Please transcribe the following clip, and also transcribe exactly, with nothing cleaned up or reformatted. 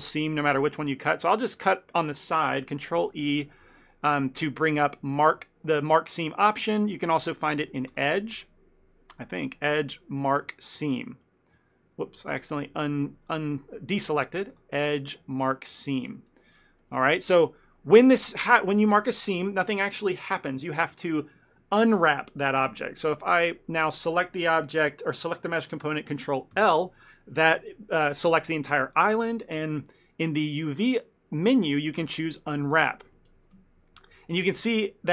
seam no matter which one you cut. So I'll just cut on the side, Control E, um, to bring up mark the mark seam option. You can also find it in Edge, I think, Edge Mark Seam. Whoops, I accidentally un, un deselected Edge Mark Seam. All right, so when this ha when you mark a seam, nothing actually happens. You have to unwrap that object. So if I now select the object or select the mesh component, Control L, that uh, selects the entire island, and in the U V menu you can choose unwrap, and you can see that